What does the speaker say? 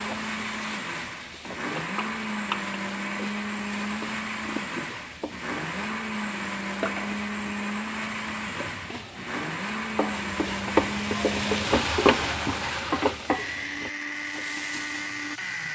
(no speech)